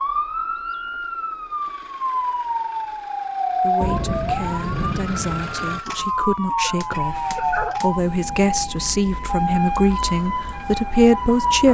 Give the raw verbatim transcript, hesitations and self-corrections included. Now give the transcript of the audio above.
The weight of care and anxiety she could not shake off, although his guest received from him a greeting that appeared both cheerful